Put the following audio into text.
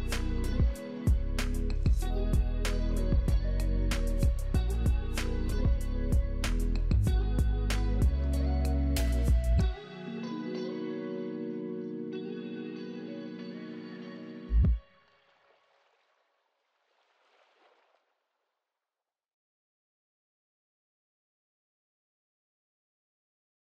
(no speech)